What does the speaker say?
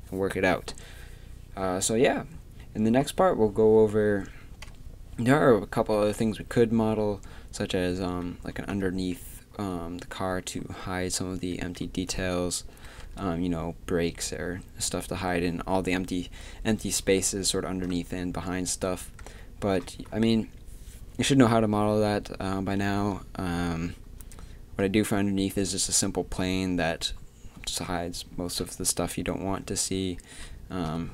and work it out. So yeah, in the next part we'll go over, there are a couple other things we could model, such as like an underneath the car to hide some of the empty details, you know, brakes or stuff to hide in all the empty spaces sort of underneath and behind stuff. But I mean, you should know how to model that by now. What I do for underneath is just a simple plane that just hides most of the stuff you don't want to see.